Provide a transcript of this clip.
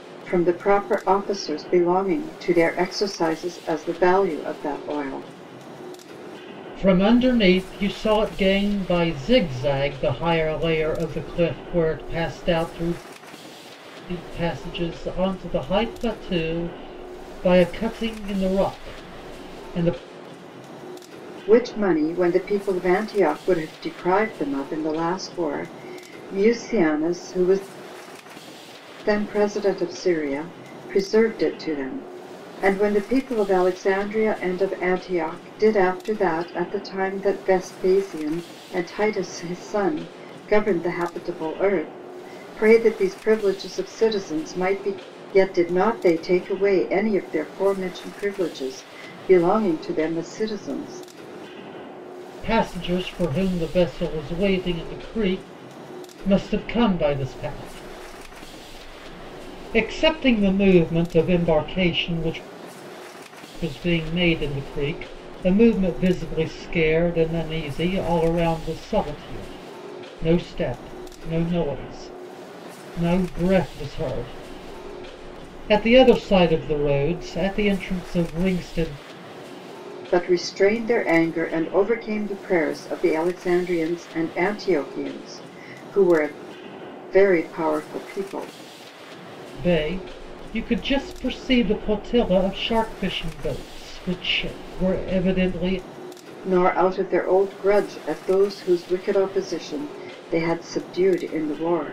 from the proper officers belonging to their exercises as the value of that oil. From underneath you saw it gain by zigzag the higher layer of the cliff where it passed out through deep passages onto the high plateau by a cutting in the rock. And which money, when the people of Antioch would have deprived them of in the last war, Mucianus, who was then president of Syria, preserved it to them. And when the people of Alexandria and of Antioch did after that, at the time that Vespasian and Titus his son governed the habitable earth, pray that these privileges of citizens might be, yet did not they take away any of their forementioned privileges belonging to them as citizens. Passengers for whom the vessel was waiting in the creek must have come by this path. Accepting the movement of embarkation which was being made in the creek, a movement visibly scared and uneasy all around the solitude. No step, no noise, no breath was heard. At the other side of the roads, at the entrance of Ringsted, but restrained their anger and overcame the prayers of the Alexandrians and Antiochians, who were a very powerful people. Bay, you could just perceive the flotilla of shark-fishing boats, which were evidently nor out of their old grudge at those whose wicked opposition they had subdued in the war.